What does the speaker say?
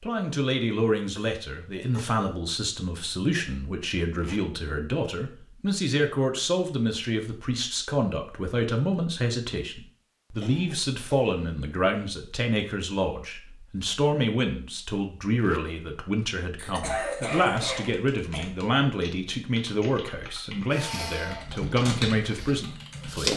Applying to Lady Loring's letter the infallible system of solution which she had revealed to her daughter, Mrs. Eyrecourt solved the mystery of the priest's conduct without a moment's hesitation. The leaves had fallen in the grounds at 10 Acres Lodge, and stormy winds told drearily that winter had come. At last, to get rid of me, the landlady took me to the workhouse and left me there till Gunn came out of prison.